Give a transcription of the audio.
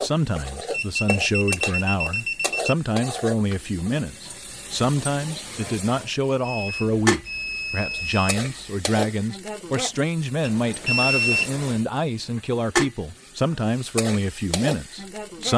Sometimes the sun showed for an hour, sometimes for only a few minutes. Sometimes it did not show at all for a week. Perhaps giants or dragons or strange men might come out of this inland ice and kill our people, sometimes for only a few minutes.